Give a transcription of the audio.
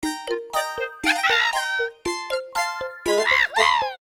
(no speech)